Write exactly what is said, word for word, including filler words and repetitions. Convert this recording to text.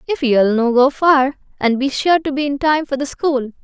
if you'll no go far and be sure to be in time for the school.